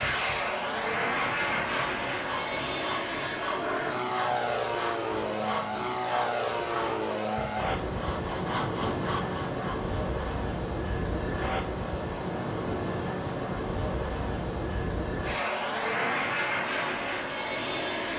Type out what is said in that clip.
(no speech)